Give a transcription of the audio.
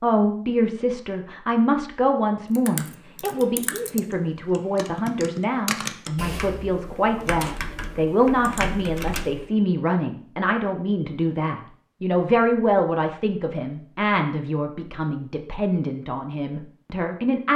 Oh, dear sister, I must go once more. It will be easy for me to avoid the hunters now, and my foot feels quite well. They will not hunt me unless they see me running, and I don't mean to do that. You know very well what I think of him, and of your becoming dependent on him. In an